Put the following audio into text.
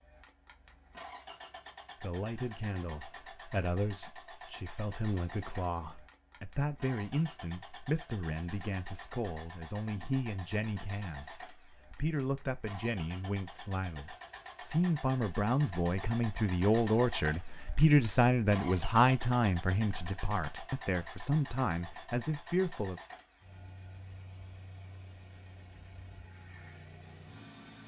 The lighted candle. At others, she felt him like a claw. At that very instant, Mr. Wren began to scold as only he and Jenny can. Peter looked up at Jenny and winked slyly. Seeing Farmer Brown's boy coming through the old orchard, Peter decided that it was high time for him to depart. He sat there for some time, as if fearful of